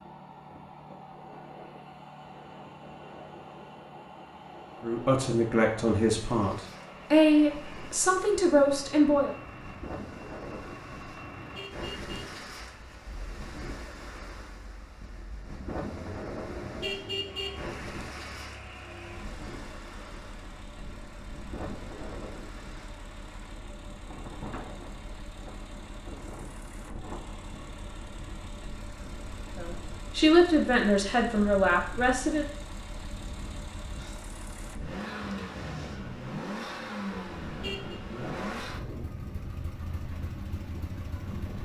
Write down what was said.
Through utter neglect on his part. Something to roast and boil. She lifted Ventnor's head from her lap, rested it.